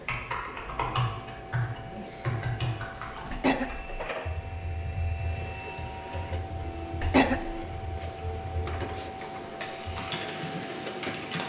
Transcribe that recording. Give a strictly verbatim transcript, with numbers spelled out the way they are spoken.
(no speech)